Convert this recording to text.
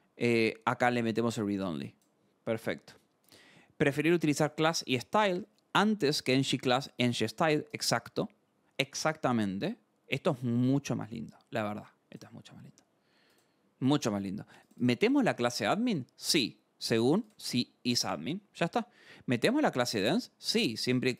acá le metemos el read-only. Perfecto. Preferir utilizar class y style antes que ngClass, ngStyle. Exacto. Exactamente. Esto es mucho más lindo, la verdad. Esto es mucho más lindo. Mucho más lindo. ¿Metemos la clase admin? Sí. Según si isAdmin. Ya está. ¿Metemos la clase dense? Sí. Siempre